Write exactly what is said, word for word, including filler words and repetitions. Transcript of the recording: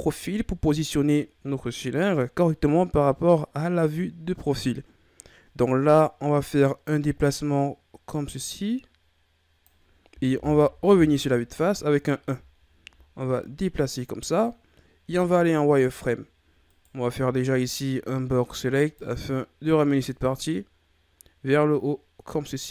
profil pour positionner notre filaire correctement par rapport à la vue de profil. Donc là, on va faire un déplacement comme ceci. Et on va revenir sur la vue de face avec un un. On va déplacer comme ça. Et on va aller en wireframe. On va faire déjà ici un borg select afin de ramener cette partie vers le haut comme ceci.